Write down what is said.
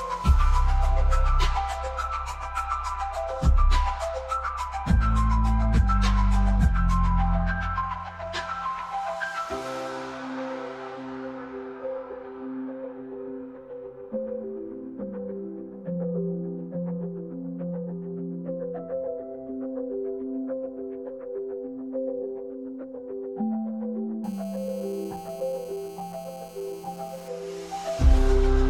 (no speech)